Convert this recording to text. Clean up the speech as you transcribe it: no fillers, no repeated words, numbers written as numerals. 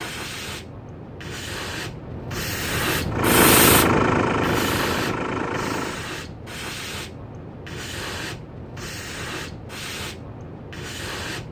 (no speech)